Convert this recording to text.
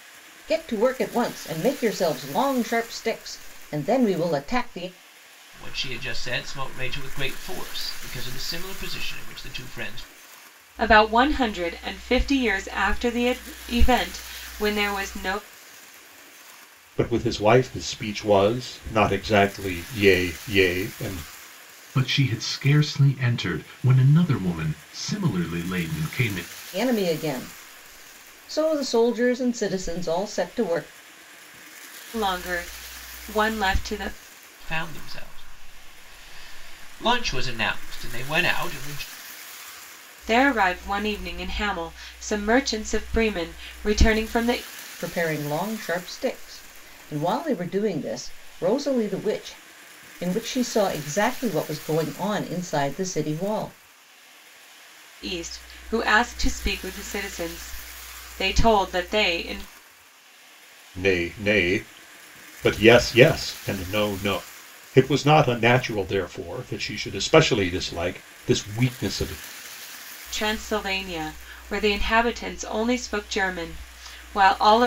Get to work at once and make yourselves long, sharp sticks, and then we will attack the... What she had just said smote Rachel with great force, because of the similar position in which the two friends... About 150 years after the event, when there was no... But with his wife his speech was, not exactly yea, yea, and... But she had scarcely entered, when another woman, similarly laden, came in... The enemy again. So the soldiers and citizens all set to work. Longer, one left to the... Found themselves. Lunch was announced, and they went out and... There arrived one evening in Hamel some merchants of Bremen, returning from the... Preparing long, sharp sticks. And while they were doing this, Rosalie the witch, in which she saw exactly what was going on inside the city wall. East, who asked to speak with the citizens. They told that they... Nay, nay, but yes, yes, and no, no. It was not unnatural, therefore, that she should especially dislike this weakness of Transylvania, where the inhabitants only spoke German, while all